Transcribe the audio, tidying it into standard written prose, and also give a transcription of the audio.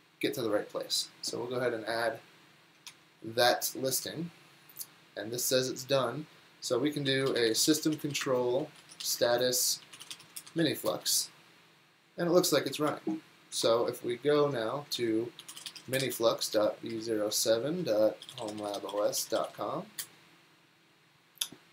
get to the right place. So we'll go ahead and add that listing, and this says it's done. So we can do a system control status miniflux, and it looks like it's running. So if we go now to miniflux.v07.homelabos.com,